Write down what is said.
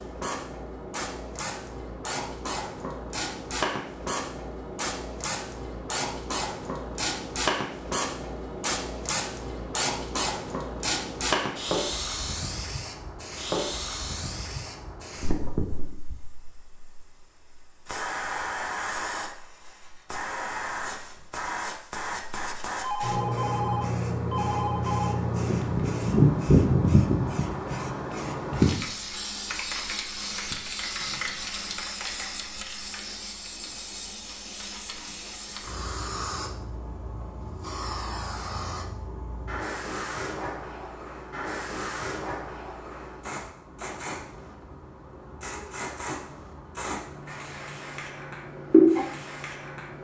(no speech)